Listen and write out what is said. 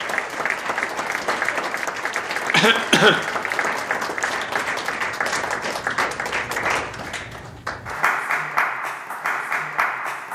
(no speech)